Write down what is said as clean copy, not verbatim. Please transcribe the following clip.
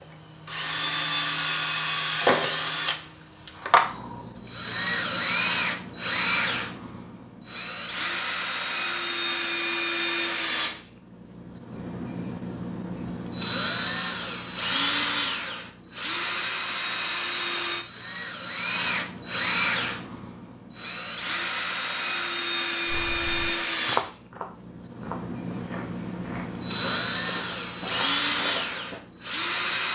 (no speech)